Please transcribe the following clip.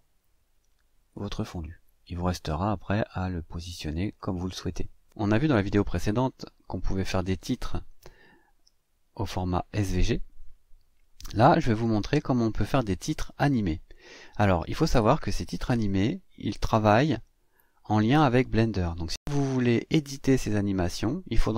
votre fondu. Il vous restera après à le positionner comme vous le souhaitez. On a vu dans la vidéo précédente qu'on pouvait faire des titres au format SVG. Là, je vais vous montrer comment on peut faire des titres animés. Alors, il faut savoir que ces titres animés, ils travaillent en lien avec Blender. Donc si vous voulez éditer ces animations, il faudra